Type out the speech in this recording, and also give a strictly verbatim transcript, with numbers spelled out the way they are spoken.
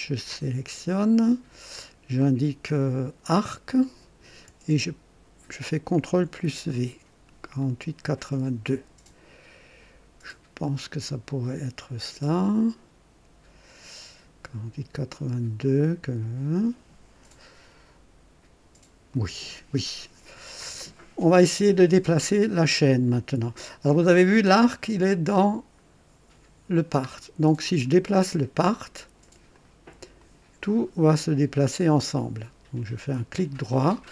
Je sélectionne, j'indique euh, arc et je, je fais contrôle plus V, quarante-huit quatre-vingt-deux. Je pense que ça pourrait être ça. quarante-huit quatre-vingt-deux. Que... Oui, oui. On va essayer de déplacer la chaîne maintenant. Alors vous avez vu, l'arc, il est dans le part. Donc si je déplace le part, tout va se déplacer ensemble. Donc je fais un clic droit,